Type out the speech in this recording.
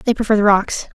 They prefer the rocks.